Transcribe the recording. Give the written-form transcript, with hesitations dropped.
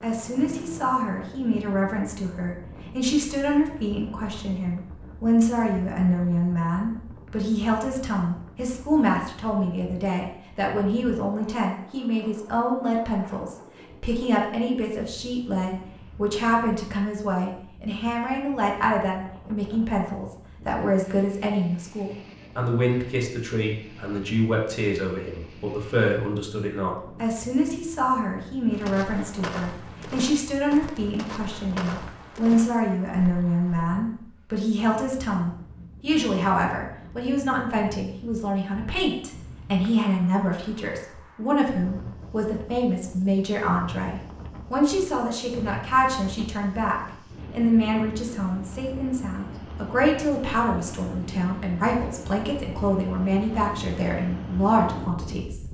As soon as he saw her, he made a reverence to her, and she stood on her feet and questioned him. "Whence are you, unknown young man?" But he held his tongue. His schoolmaster told me the other day that when he was only 10, he made his own lead pencils, picking up any bits of sheet lead which happened to come his way, and hammering the lead out of them and making pencils that were as good as any in the school. And the wind kissed the tree, and the dew wept tears over him, but the fir understood it not. As soon as he saw her, he made a reverence to her, and she stood on her feet and questioned him. "Whence are you, unknown young man?" But he held his tongue. Usually, however, when he was not inventing, he was learning how to paint, and he had a number of teachers, one of whom was the famous Major Andre. When she saw that she could not catch him, she turned back, and the man reached his home safe and sound. A great deal of powder was stored in the town, and rifles, blankets, and clothing were manufactured there in large quantities.